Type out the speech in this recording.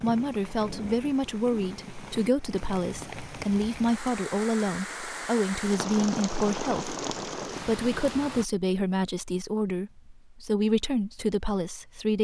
My mother felt very much worried to go to the palace and leave my father all alone, owing to his being in poor health. But we could not disobey Her Majesty's order, so we returned to the palace 3 days